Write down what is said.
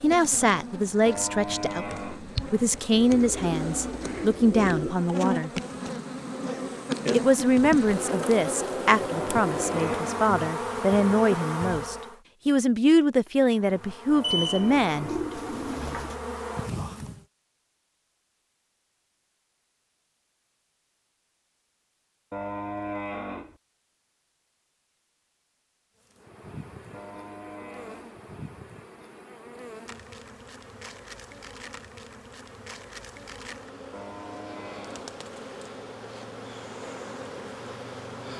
He now sat with his legs stretched out, with his cane in his hands, looking down upon the water. It was the remembrance of this, after the promise made to his father, that annoyed him the most. He was imbued with a feeling that it behooved him as a man